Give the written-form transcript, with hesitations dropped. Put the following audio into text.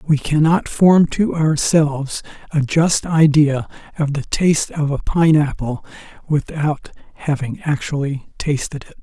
We cannot form to ourselves a just idea of the taste of a pineapple without having actually tasted it.